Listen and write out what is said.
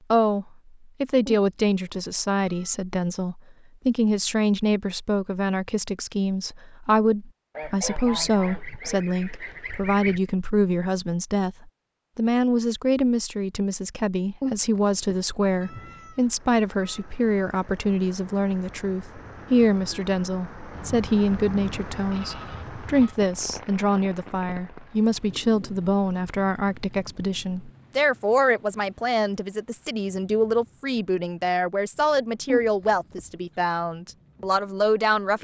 "Oh, if they deal with danger to society," said Denzil, thinking his strange neighbour spoke of anarchistic schemes, "I would—" "I suppose so," said Link, "provided you can prove your husband's death." The man was as great a mystery to Mrs. Kebby as he was to the Square, in spite of her superior opportunities of learning the truth. "Here, Mr. Denzil," said he in good natured tones, "drink this, and draw near the fire. You must be chilled to the bone after our Arctic expedition." Therefore it was my plan to visit the cities and do a little freebooting there, where solid material wealth is to be found. A lot of low-down ruffians